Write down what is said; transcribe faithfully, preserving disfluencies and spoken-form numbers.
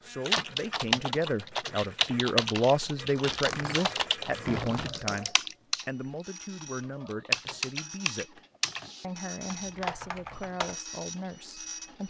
So they came together, out of fear of the losses they were threatened with at the appointed time. And the multitude were numbered at the city Bezek. Her in her dress of a querulous old nurse, and